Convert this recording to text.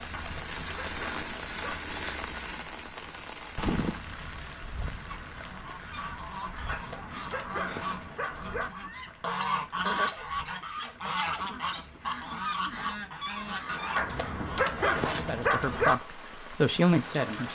Though she only said